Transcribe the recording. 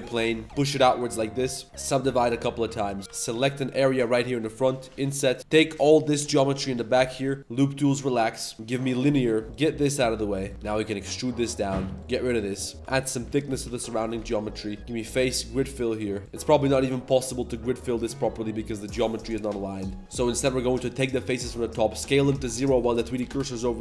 plane, push it outwards like this, subdivide a couple of times, select an area right here in the front, inset, take all this geometry in the back here, loop tools, relax, give me linear, get this out of the way. Now we can extrude this down, get rid of this, add some thickness to the surrounding geometry, give me face grid fill here. It's probably not even possible to grid fill this properly because the geometry is not aligned. So instead we're going to take the faces from the top, scale them to 0 while the 3D cursor is over